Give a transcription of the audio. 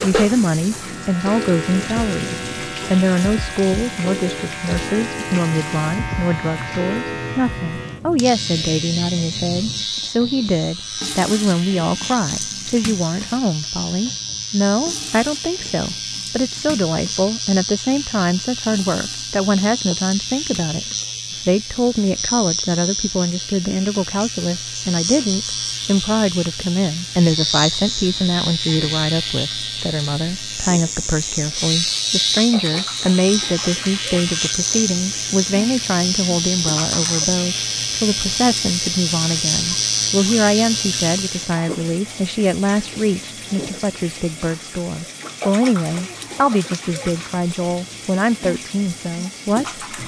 We pay the money, and it all goes in salaries. And there are no schools, nor district nurses, nor midwives, nor drugstores, nothing. "Oh yes," said Davy, nodding his head. "So he did. That was when we all cried, 'cause you weren't home, Polly." "No, I don't think so. But it's so delightful, and at the same time such hard work, that one has no time to think about it. They'd told me at college that other people understood the integral calculus, and I didn't, then pride would have come in. And there's a 5-cent piece in that one for you to ride up with," said her mother, tying up the purse carefully. The stranger, amazed at this new stage of the proceedings, was vainly trying to hold the umbrella over both, till the procession could move on again. "Well, here I am," she said, with a sigh of relief, as she at last reached Mr. Fletcher's Big Bird's door. "Well, anyway, I'll be just as big," cried Joel, "when I'm 13, so—" "What?